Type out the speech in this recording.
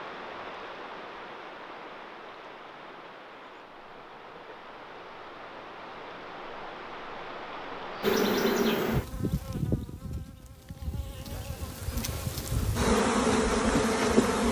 (no speech)